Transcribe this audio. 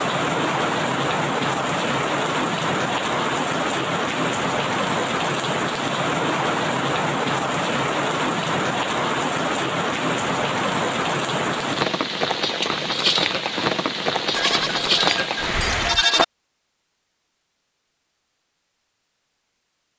(no speech)